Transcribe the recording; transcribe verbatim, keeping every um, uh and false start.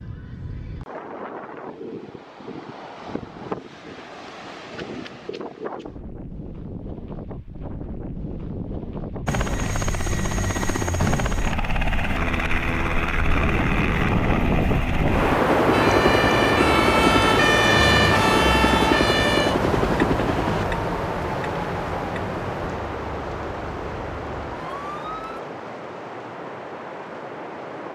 (no speech)